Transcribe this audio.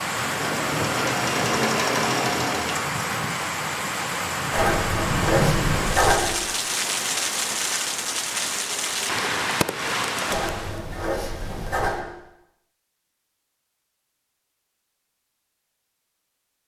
(no speech)